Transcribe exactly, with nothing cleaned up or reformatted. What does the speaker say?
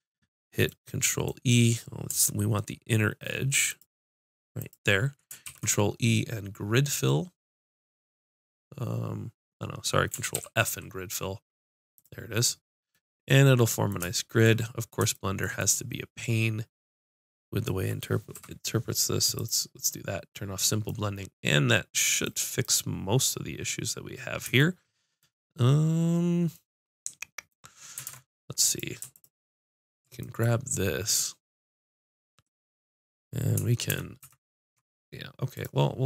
hit Control E. Oh, we want the inner edge right there. Control E and grid fill. Um, I don't know, sorry, Control F and grid fill. There it is. And it'll form a nice grid. Of course, Blender has to be a pain with the way it interpret, interprets this. So let's, let's do that. Turn off simple blending. And that should fix most of the issues that we have here. Um, let's see. We can grab this. And we can, yeah, okay, well, we'll